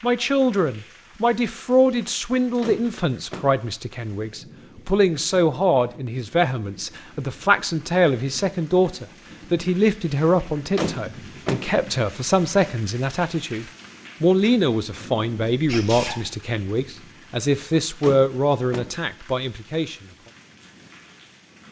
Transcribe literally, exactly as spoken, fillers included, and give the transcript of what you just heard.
"My children! My defrauded, swindled infants!" cried Mister Kenwigs, pulling so hard in his vehemence at the flaxen tail of his second daughter that he lifted her up on tiptoe and kept her for some seconds in that attitude. "Morlena was a fine baby," remarked Mister Kenwigs, as if this were rather an attack by implication.